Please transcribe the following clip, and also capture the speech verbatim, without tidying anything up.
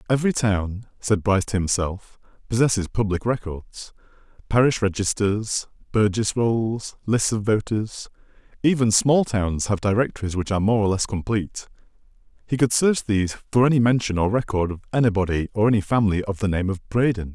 Every town, said Bryce to himself, possesses public records, parish registers, burgess rolls, lists of voters. Even small towns have directories which are more or less complete. He could search these for any mention or record of anybody or any family of the name of Braden.